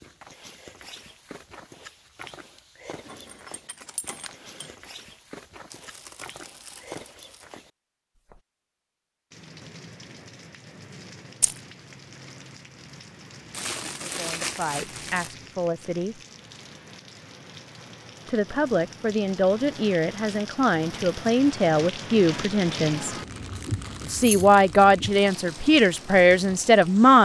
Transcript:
Fight? Asked Felicity. To the public, for the indulgent ear, it has inclined to a plain tale with few pretensions. See why God should answer Peter's prayers instead of mine.